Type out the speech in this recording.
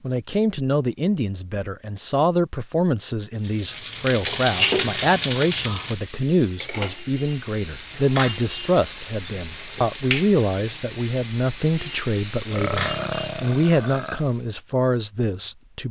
When I came to know the Indians better and saw their performances in these frail craft, my admiration for the canoes was even greater than my distrust had been. We realized that we had nothing to trade but labor, and we had not come as far as this